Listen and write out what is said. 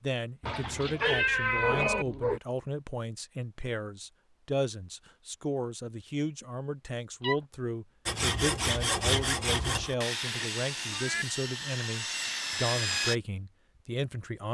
Then, in concerted action, the lines opened at alternate points in pairs. Dozens, scores of the huge armored tanks rolled through, their big guns already blazing shells into the ranks of the disconcerted enemy. Dawn is breaking. The infantry